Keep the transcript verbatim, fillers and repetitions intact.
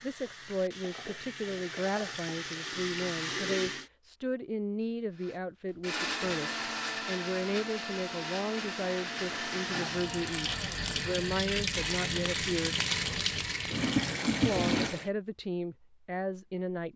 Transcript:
This exploit was particularly gratifying to the three men, for they stood in need of the outfit which it furnished, and were enabled to make a long-desired trip into the Virgin East, where miners had not yet appeared. Long at the head of the team, as in a nightmare.